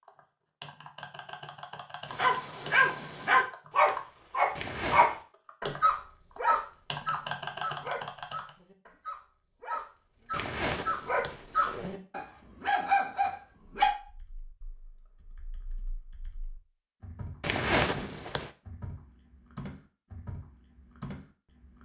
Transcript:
(no speech)